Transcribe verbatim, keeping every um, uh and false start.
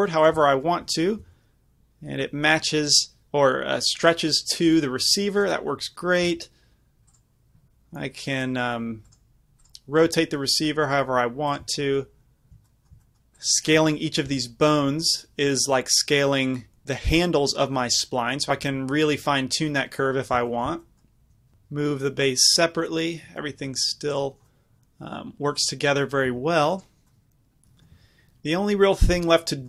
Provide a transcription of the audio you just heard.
however I want to, and it matches or uh, stretches to the receiver. That works great. I can um, rotate the receiver however I want to. Scaling each of these bones is like scaling the handles of my spline, so I can really fine-tune that curve if I want. Move the base separately. Everything still um, works together very well. The only real thing left to